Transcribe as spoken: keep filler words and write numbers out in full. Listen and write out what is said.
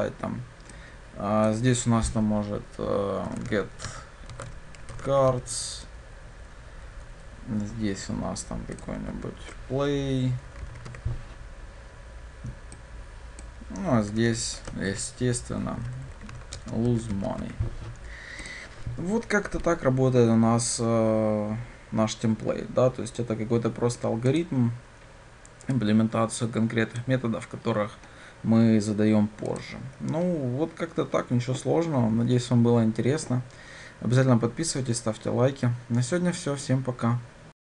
Там. А здесь у нас там может uh, get cards. Здесь у нас там какой-нибудь play. Ну а здесь, естественно, lose money. Вот как-то так работает у нас э, наш темплейт, да, то есть это какой-то просто алгоритм, имплементацию конкретных методов, которых мы задаем позже. Ну вот как-то так, ничего сложного. Надеюсь, вам было интересно. Обязательно подписывайтесь, ставьте лайки. На сегодня все, всем пока.